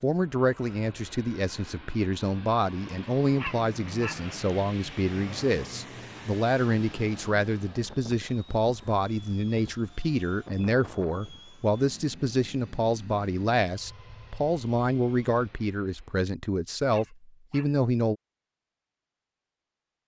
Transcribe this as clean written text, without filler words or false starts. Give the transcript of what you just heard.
Former directly answers to the essence of Peter's own body and only implies existence so long as Peter exists. The latter indicates rather the disposition of Paul's body than the nature of Peter, and therefore, while this disposition of Paul's body lasts, Paul's mind will regard Peter as present to itself, even though he no